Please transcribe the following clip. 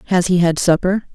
Has he had supper?